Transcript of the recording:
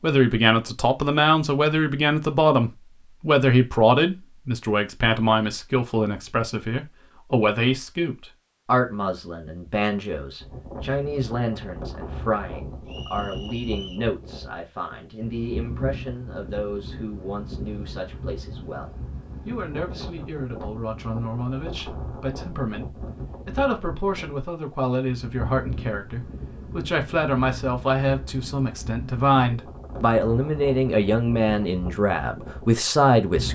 Whether he began at the top of the mounds, or whether he began at the bottom. Whether he prodded, Mr. Wegg's pantomime is skillful and expressive here, or whether he scooped. Art muslin and banjos, Chinese lanterns and frying are leading notes, I find, in the impression of those who once knew such places well. You are nervously irritable, Rodron Normanovich, by temperament, yet out of proportion with other qualities of your heart and character, which I flatter myself I have to some extent divined. By eliminating a young man in drab, with side whiskers